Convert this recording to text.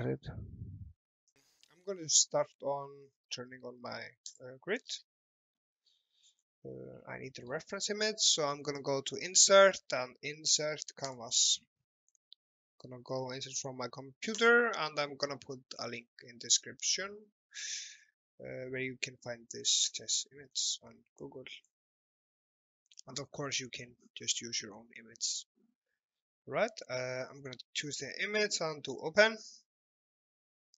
I'm going to start on turning on my grid. I need the reference image, so I'm going to go to Insert and Insert Canvas. I'm going to go insert from my computer, and I'm going to put a link in description where you can find this chess image on Google. And of course you can just use your own image. Right, I'm going to choose the image and to open.